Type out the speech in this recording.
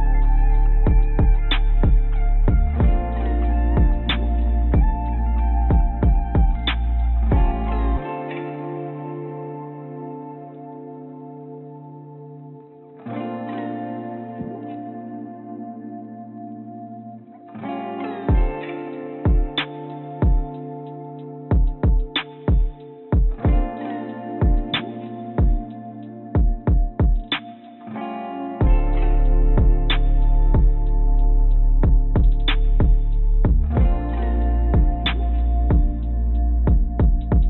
(no speech)